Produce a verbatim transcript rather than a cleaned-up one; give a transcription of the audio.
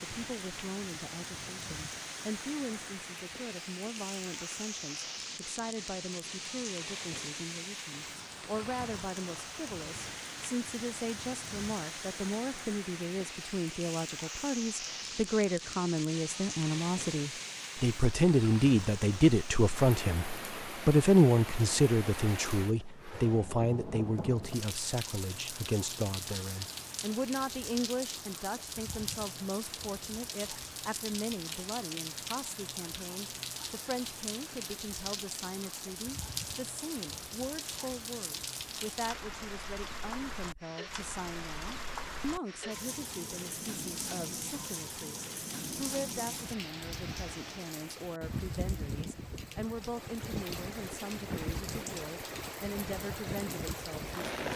the people were thrown into agitation, and few instances occurred of more violent dissensions excited by the most material differences in religion, or rather by the most frivolous, since it is a just remark that the more affinity there is between theological parties, the greater commonly is their animosity. They pretended indeed that they did it to affront him, but if anyone consider the thing truly, they will find that they were guilty of sacrilege against God therein. And would not the English and Dutch think themselves most fortunate if, after many bloody and costly campaigns, the French king could be compelled to sign a treaty, the same, word for word, with that which he was ready uncompelled to sign now? Monks had hitherto been a species of secular priests, who lived after the manner of the present canons or prebendaries, and were both intermingled in some degree with the world, and endeavored to render themselves useful